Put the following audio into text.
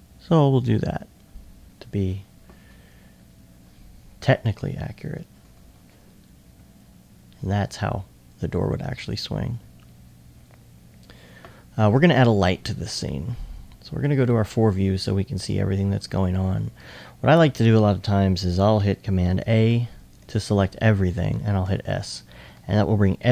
So we'll do that to be technically accurate. And that's how the door would actually swing. We're going to add a light to this scene. So we're going to go to our 4 views so we can see everything that's going on. What I like to do a lot of times is I'll hit Command A to select everything, and I'll hit S. And that will bring